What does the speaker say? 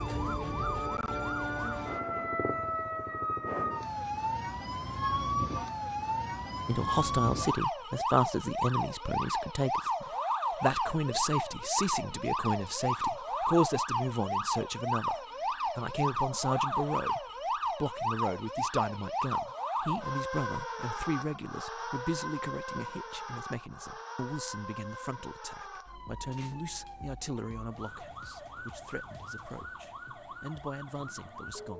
into a hostile city as fast as the enemy's ponies could take us. That coin of safety, ceasing to be a coin of safety, caused us to move on in search of another, and I came upon Sergeant Barreau, blocking the road with his dynamite gun. He and his brother and 3 regulars were busily correcting a hitch in its mechanism. Wilson began the frontal attack by turning loose the artillery on a blockhouse, which threatened his approach, and by advancing the Wisconsin.